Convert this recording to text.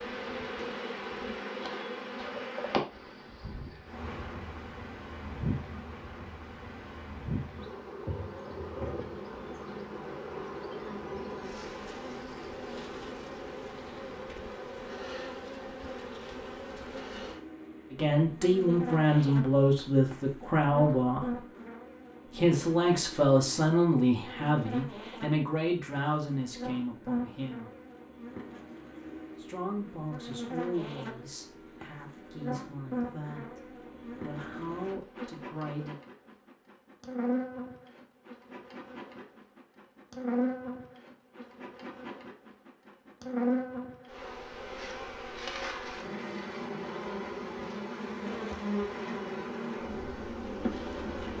Again, dealing random blows with the crowbar. His legs felt suddenly heavy, and a great drowsiness came upon him. Strong boxers always have keys like that, but how to grade it?